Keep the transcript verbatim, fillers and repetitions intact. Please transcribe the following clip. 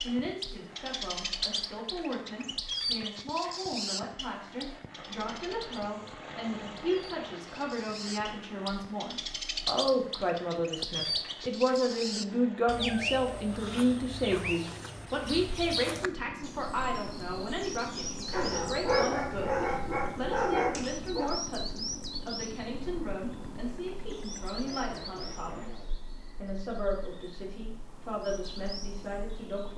Units to Beppo, a skillful workman, made a small hole in the wet plaster, dropped in the pearl, and with a few touches covered over the aperture once more. Oh, cried Mother De Smet, it was as if the good God himself intervened to save you. What we pay rates and taxes for I don't know. When any ruckus becomes a great one of good. Let us hear from Mister Morris Hudson of the Kennington Road and see if he can throw any light upon it, Father. In a suburb of the city, Father De Smet decided to dock